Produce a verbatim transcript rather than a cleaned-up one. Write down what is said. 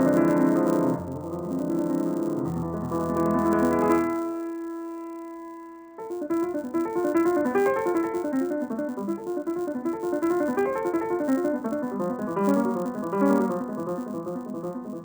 (no speech)